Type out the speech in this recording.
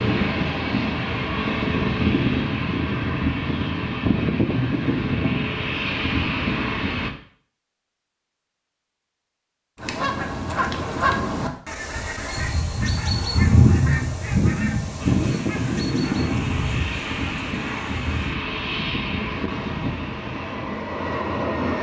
(no speech)